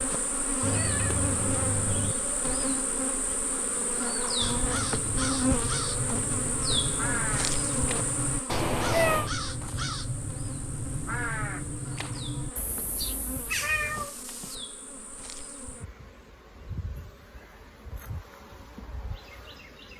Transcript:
(no speech)